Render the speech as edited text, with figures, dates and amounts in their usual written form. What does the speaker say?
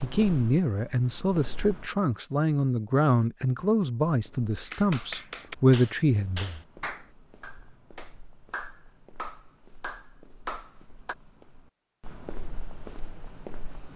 He came nearer and saw the stripped trunks lying on the ground, and close by stood the stumps where the tree had been.